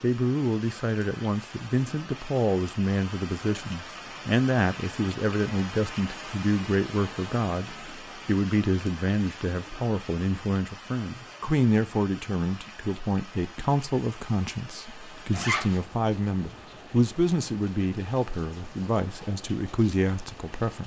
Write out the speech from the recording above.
Babe Ruhl decided at once that Vincent de Paul was the man for the position, and that, as he was evidently destined to do great work for God, it would be to his advantage to have powerful and influential friends. The Queen therefore determined to appoint a Council of Conscience, consisting of 5 members, whose business it would be to help her with advice as to ecclesiastical preference.